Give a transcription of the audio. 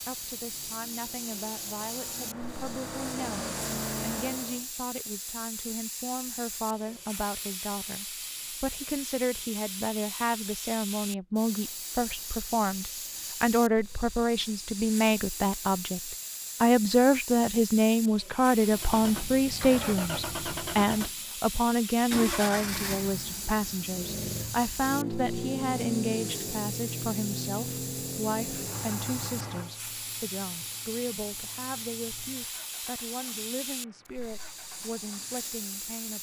Up to this time nothing about Violet had been publicly known, and Genji thought it was time to inform her father about his daughter. But he considered he had better have the ceremony of Mogi first performed, and ordered preparations to be made with that object. I observed that his name was carded upon 3 staterooms, and, upon again referring to the list of passengers, I found that he had engaged passage for himself, wife, and 2 sisters. It was agreeable to have the repute that one's living spirit was inflicting pain